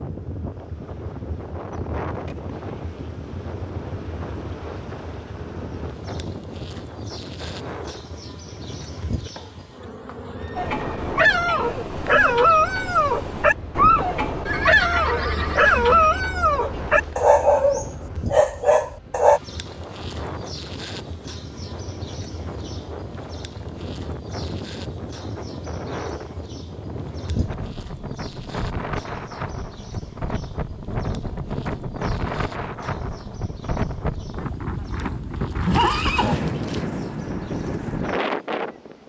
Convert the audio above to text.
(no speech)